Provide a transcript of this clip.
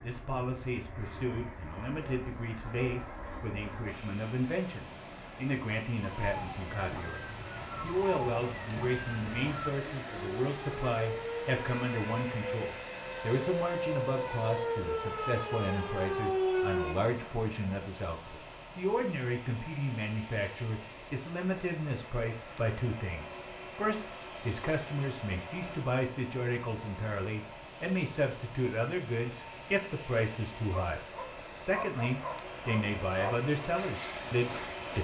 This policy is pursued in a limited degree today for the encouragement of invention in the granting of patents and copyrights. The oil wells embracing the main sources of the world's supply have come under one control. There is a margin above cost to the successful enterpriser on a large portion of his output. The ordinary competing manufacturer is limited in his price by two things. First, his customers may cease to buy such articles entirely and may substitute other goods if the price is too high. Secondly, they may buy of other sellers. The